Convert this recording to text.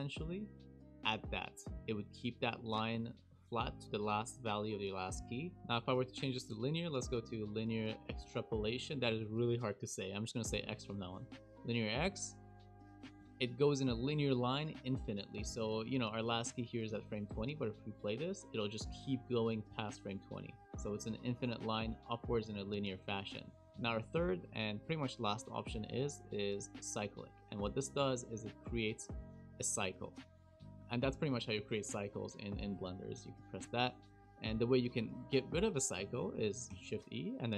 essentially, at that. It would keep that line flat to the last value of your last key. Now, if I were to change this to linear, let's go to linear extrapolation. That is really hard to say. I'm just going to say X from now on. Linear X. It goes in a linear line infinitely. So, you know, our last key here is at frame 20, but if we play this, it'll just keep going past frame 20. So it's an infinite line upwards in a linear fashion. Now our third and pretty much last option is cyclic. And what this does is it creates a cycle. And that's pretty much how you create cycles in Blender. You can press that. And the way you can get rid of a cycle is Shift E and then